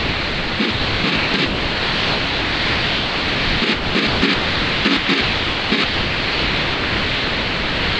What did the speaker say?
(no speech)